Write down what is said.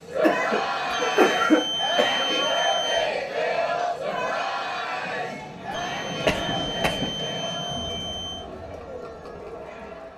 (no speech)